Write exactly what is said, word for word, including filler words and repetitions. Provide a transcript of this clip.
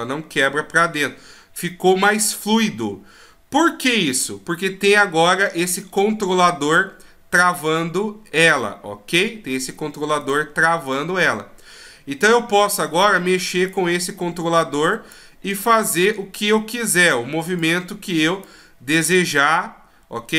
não quebra para dentro. Ficou mais fluido. Por que isso? Porque tem agora esse controlador travando ela, ok? Tem esse controlador travando ela. Então eu posso agora mexer com esse controlador e fazer o que eu quiser, o movimento que eu desejar, ok?